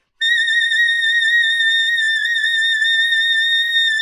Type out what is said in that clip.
(no speech)